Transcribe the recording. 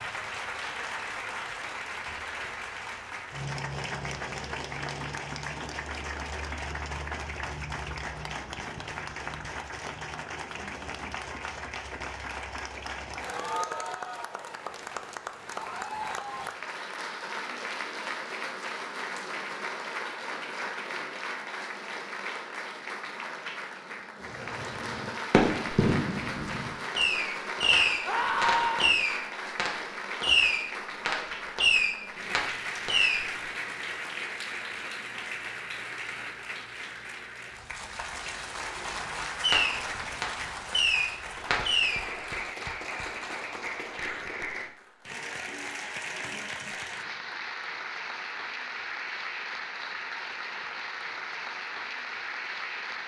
(no speech)